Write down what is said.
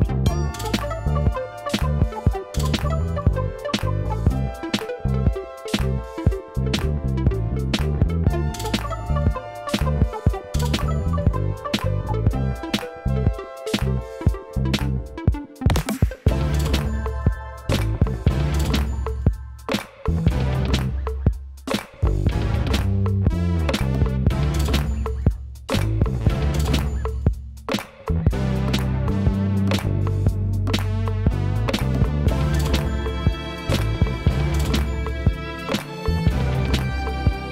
(no speech)